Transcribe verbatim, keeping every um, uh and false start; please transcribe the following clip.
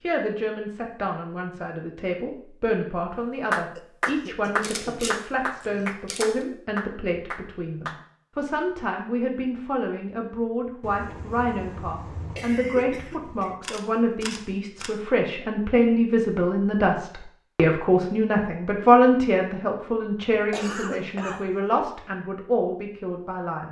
Here the Germans sat down on one side of the table, Bonaparte on the other, each one with a couple of flat stones before him and the plate between them. For some time we had been following a broad white rhino path, and the great footmarks of one of these beasts were fresh and plainly visible in the dust. We of course knew nothing, but volunteered the helpful and cheering information that we were lost and would all be killed by lions.